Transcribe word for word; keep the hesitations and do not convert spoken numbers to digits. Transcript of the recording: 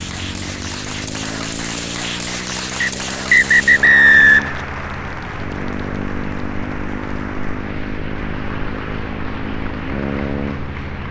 (no speech)